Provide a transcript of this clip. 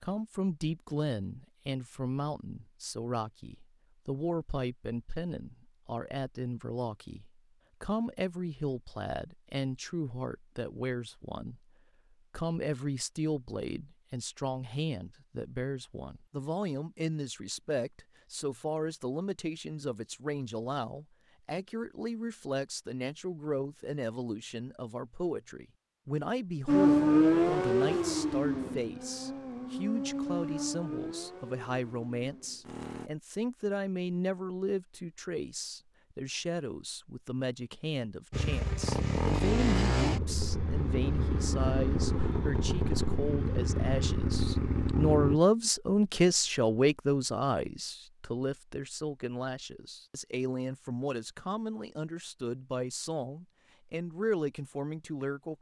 come from deep glen and from mountain so rocky. The warpipe and pennon are at Inverlochie. Come every hill plaid and true heart that wears one. Come every steel blade and strong hand that bears one. The volume, in this respect, so far as the limitations of its range allow, accurately reflects the natural growth and evolution of our poetry. When I behold on the night's starred face huge cloudy symbols of a high romance, and think that I may never live to trace their shadows with the magic hand of chance. In vain he weeps, in vain he sighs, her cheek is cold as ashes, nor love's own kiss shall wake those eyes to lift their silken lashes. Is alien from what is commonly understood by song, and rarely conforming to lyrical